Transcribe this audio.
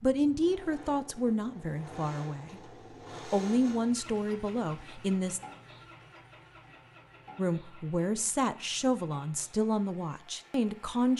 But indeed her thoughts were not very far away. Only one story below, in this room where sat Chauvelin still on the watch, and conjured